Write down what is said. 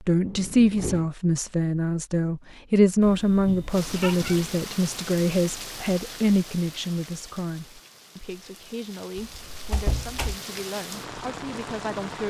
Don't deceive yourself, Miss Van Arsdale. It is not among the possibilities that Mr. Gray has had any connection with this crime. Pigs occasionally when there's something to be learned, partly because I don't fear